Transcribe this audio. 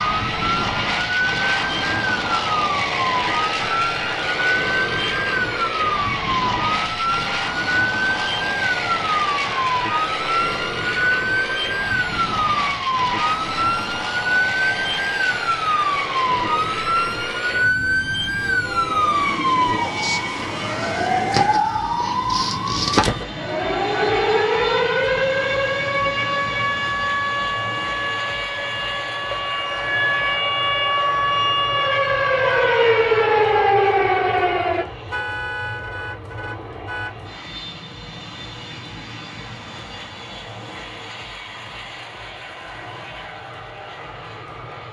(no speech)